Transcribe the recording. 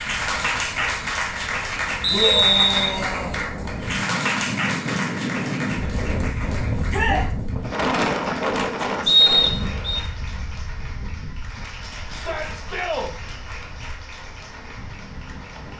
(no speech)